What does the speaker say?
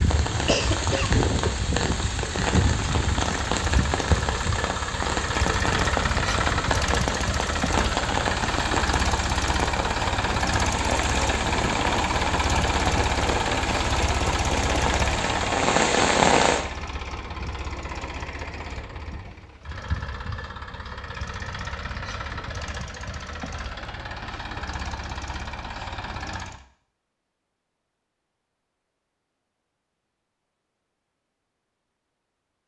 (no speech)